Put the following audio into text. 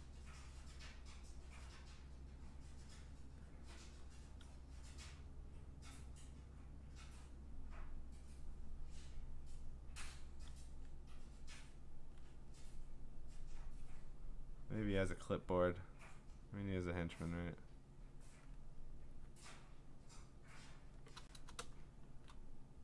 Maybe he has a clipboard. I mean, he has a henchman, right?